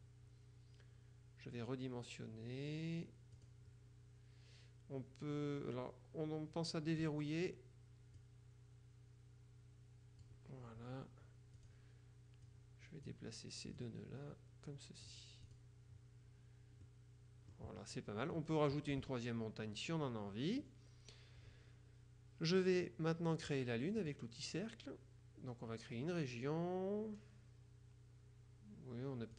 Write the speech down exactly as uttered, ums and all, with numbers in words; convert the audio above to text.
Je vais redimensionner. On peut... Alors, on pense à déverrouiller. Voilà. Je vais déplacer ces deux nœuds-là, comme ceci. Voilà, c'est pas mal. On peut rajouter une troisième montagne si on en a envie. Je vais maintenant créer la Lune avec l'outil cercle. Donc on va créer une région. Oui, on n'est